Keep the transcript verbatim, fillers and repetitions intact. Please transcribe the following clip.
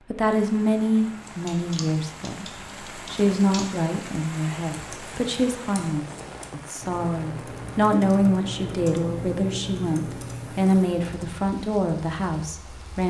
But that is many, many years ago. She is not right in her head, but she is harmless, with sorrow, not knowing what she did or whither she went. Anna made for the front door of the house, ran